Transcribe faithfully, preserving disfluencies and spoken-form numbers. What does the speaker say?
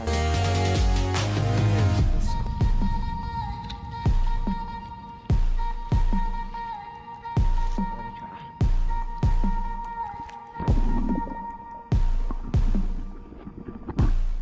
(no speech)